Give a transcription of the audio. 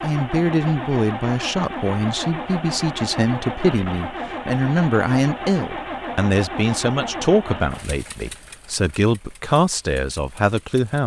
I am bearded and bullied by a shop boy, and she beseeches him to pity me, and remember I am ill. And there's been so much talk about lately. Sir Gilbert Carstairs of Hathercleugh House.